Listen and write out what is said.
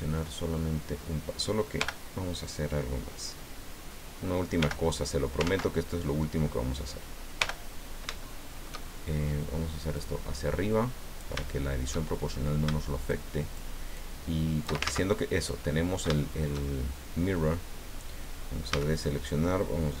solamente un paso, solo que vamos a hacer algo más, una última cosa, se lo prometo que esto es lo último que vamos a hacer. Vamos a hacer esto hacia arriba para que la edición proporcional no nos lo afecte, y pues diciendo que eso, tenemos el mirror, vamos a deseleccionar, vamos